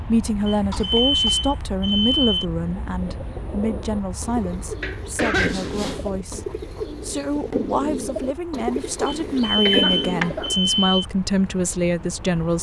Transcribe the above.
Meeting Helena Tabor, she stopped her in the middle of the room and, amid general silence, said in her gruff voice, "So, wives of living men have started marrying again," and smiled contemptuously at this general